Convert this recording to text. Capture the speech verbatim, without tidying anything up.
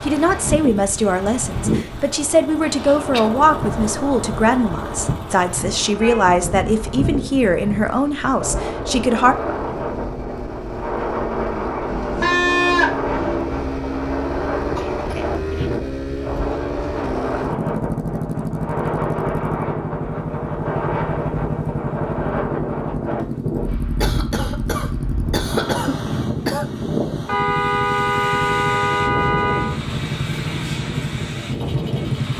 She did not say we must do our lessons, but she said we were to go for a walk with Miss Hoole to grandmamma's. Besides this, she realized that if even here in her own house she could hardly...